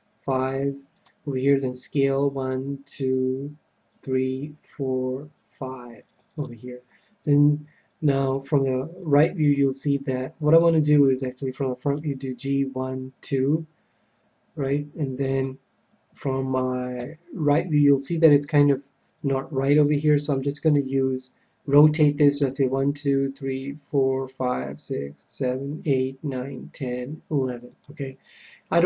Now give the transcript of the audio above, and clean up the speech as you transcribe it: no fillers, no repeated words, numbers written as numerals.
5. Over here, then scale 1, 2, 3, 4, 5 over here. Then now from the right view, you'll see that what I want to do is actually from the front view do G1, 2, right? And then from my right view, you'll see that it's kind of not right over here, so I'm just going to use rotate this. Let's say 1, 2, 3, 4, 5, 6, 7, 8, 9, 10, 11. Okay.